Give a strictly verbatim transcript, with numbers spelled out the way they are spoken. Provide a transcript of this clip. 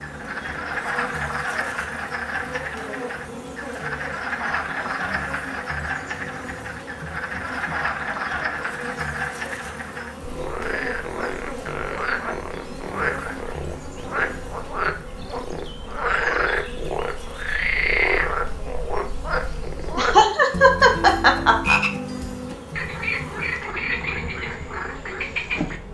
(no speech)